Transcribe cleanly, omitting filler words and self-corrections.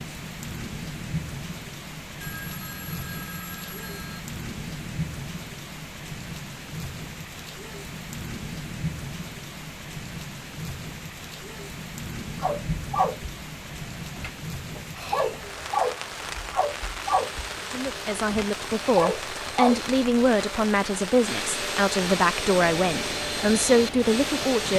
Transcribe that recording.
As I had looked before, and leaving word upon matters of business, out of the back door I went, and so through the little orchard